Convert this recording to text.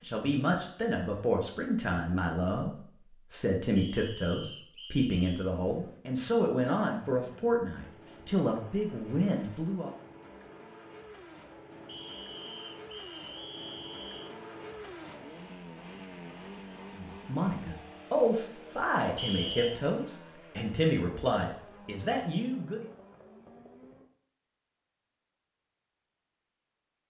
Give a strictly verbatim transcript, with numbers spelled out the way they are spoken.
"Shall be much thinner before springtime, my love," said Timmy Tiptoes, peeping into the hole. And so it went on for a fortnight, till a big wind blew up. Monica, "Oh, fie, Timmy Tiptoes!" And Timmy replied, "Is that you, Goody?"